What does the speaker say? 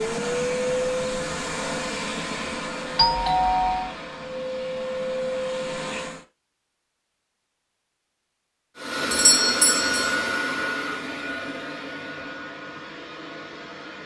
(no speech)